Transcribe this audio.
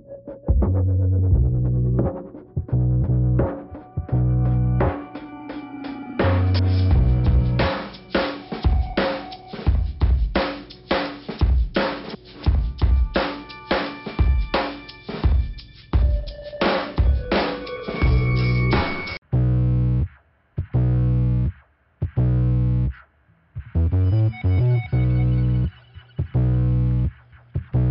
(no speech)